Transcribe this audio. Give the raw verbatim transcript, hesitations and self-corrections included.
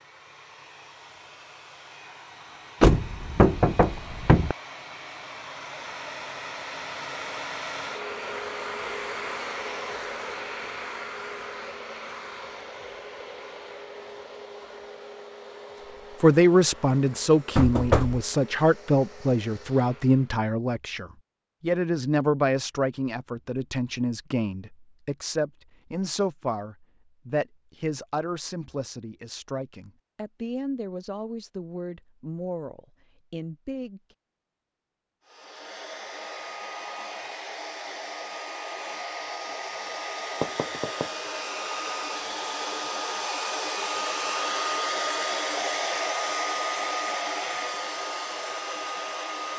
For they responded so keenly and with such heartfelt pleasure throughout the entire lecture. Yet it is never by a striking effort that attention is gained, except in so far that his utter simplicity is striking. At the end there was always the word moral in big